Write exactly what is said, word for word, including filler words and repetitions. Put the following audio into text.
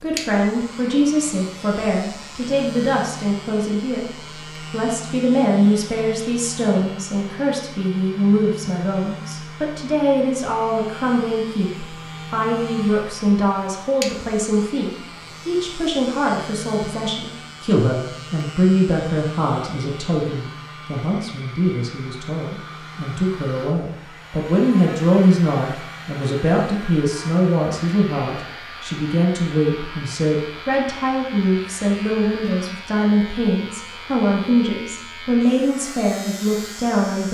Good friend, for Jesus' sake forbear to take the dust and close it here. Blessed be the man who spares these stones, and cursed be he who moves my bones. But today it is all a crumbling heap. Ivy, rooks, and daws hold the place in fee, each pushing hard for sole possession. Kill her, and bring me back her heart as a token. The huntsman did as he was told, and took her away. But when he had drawn his knife, and was about to pierce Snow White's little heart, she began to weep, and said, Red tiled roofs and little windows with diamond panes hung on hinges, where maidens fair have looked down on